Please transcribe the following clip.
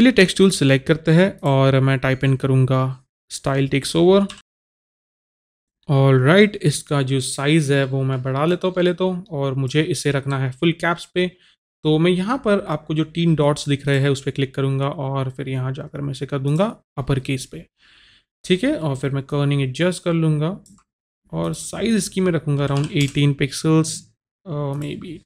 चलिए text tool select करते हैं और मैं टाइप इन करूँगा स्टाइल टेक्स ओवर। ऑलराइट, इसका जो साइज़ है वो मैं बढ़ा लेता हूँ पहले तो, और मुझे इसे रखना है फुल कैप्स पे। तो मैं यहाँ पर आपको जो 3 डॉट्स दिख रहे हैं उस पर क्लिक करूँगा और फिर यहाँ जाकर मैं इसे कर दूँगा अपर केस पे, ठीक है। और फिर मैं कर्निंग एडजस्ट कर लूँगा और साइज़ इसकी मैं रखूँगा अराउंड 18 पिक्सल्स, मे बी